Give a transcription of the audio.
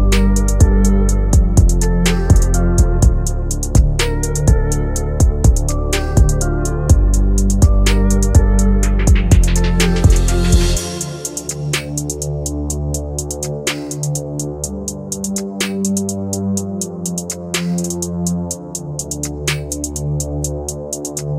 (no speech)